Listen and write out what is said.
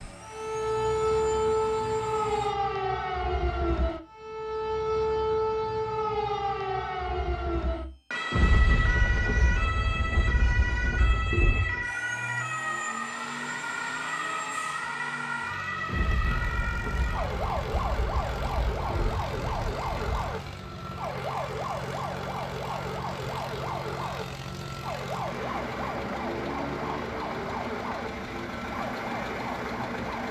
(no speech)